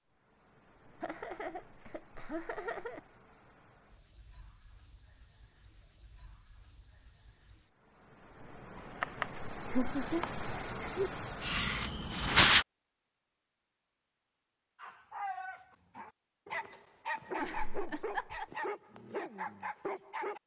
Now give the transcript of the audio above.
(no speech)